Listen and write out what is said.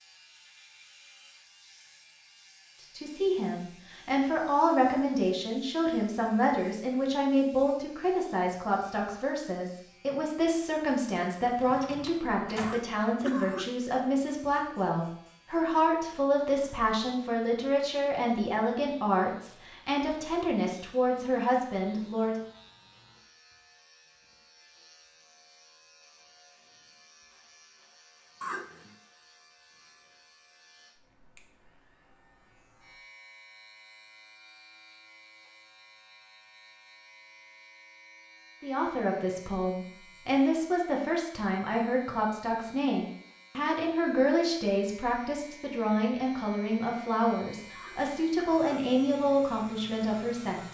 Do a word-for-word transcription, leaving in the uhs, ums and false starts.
to see him, and for all recommendation showed him some letters in which I made bold to criticise Klopstock's verses. It was this circumstance that brought into practice the talents and virtues of Missus Blackwell. Her heart, full of this passion for literature and the elegant arts, and of tenderness towards her husband, Lord the author of this poem, and this was the first time I heard Klopstock's name, had in her girlish days practised the drawing and colouring of flowers, a suitable and amiable accomplishment of her sex.